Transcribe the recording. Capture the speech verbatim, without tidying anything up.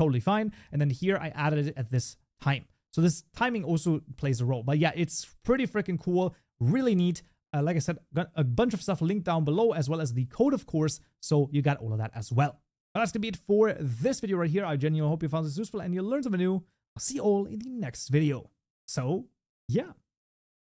totally fine. And then here I added it at this time. So this timing also plays a role. But yeah, it's pretty freaking cool. Really neat. Uh, like I said, got a bunch of stuff linked down below, as well as the code, of course. So you got all of that as well. But that's going to be it for this video right here. I genuinely hope you found this useful and you learned something new. I'll see you all in the next video. So, yeah.